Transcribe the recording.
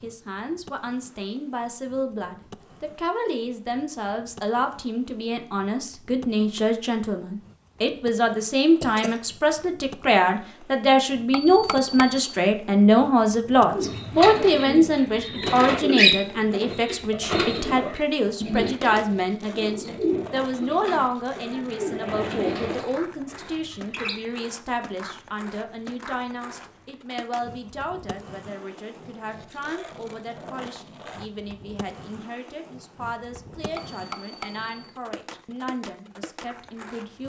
His hands were unstained by civil blood. The Cavaliers themselves allowed him to be an honest, good natured gentleman. It was at the same time expressly declared that there should be no first magistrate and no House of Lords. Both the events in which it originated and the effects which it had produced prejudiced men against it. There was no longer any reasonable hope that the old constitution could be re-established under a new dynasty. It may well be doubted whether Richard could have triumphed over that coalition, even if he had inherited his father's clear judgment and iron courage. London was kept in good humour.